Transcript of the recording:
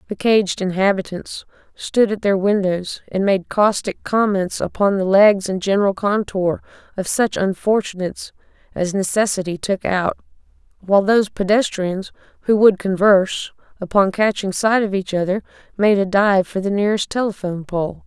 The caged inhabitants stood at their windows and made caustic comments upon the legs and general contour of such unfortunates as necessity took out, while those pedestrians who would converse, upon catching sight of each other, made a dive for the nearest telephone pole.